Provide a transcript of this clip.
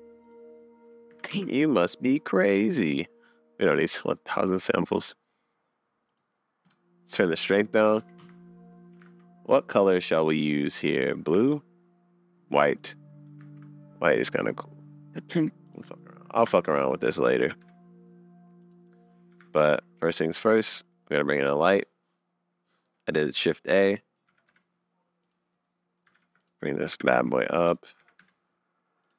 You must be crazy. We don't need 1,000 samples. Let's turn the strength down. What color shall we use here? Blue? White. White is kind of cool. I'll fuck around with this later. But first things first, we're gonna bring in a light. I did Shift A. Bring this bad boy up.